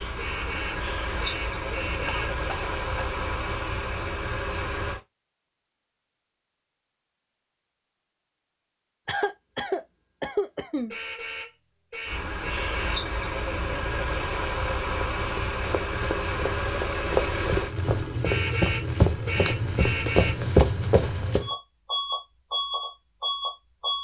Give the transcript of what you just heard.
(no speech)